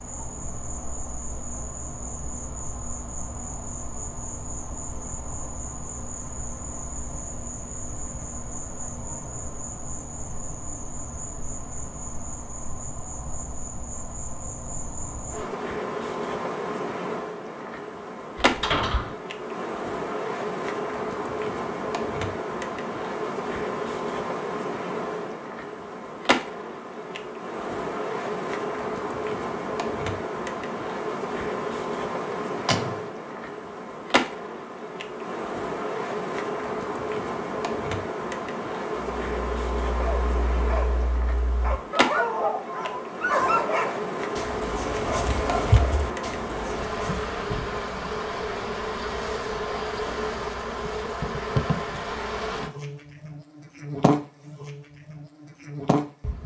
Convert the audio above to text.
(no speech)